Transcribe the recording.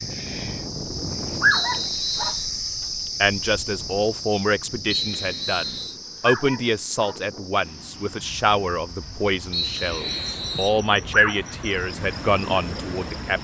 And just as all former expeditions had done, opened the assault at once with a shower of the poisoned shells. All my charioteers had gone on toward the capital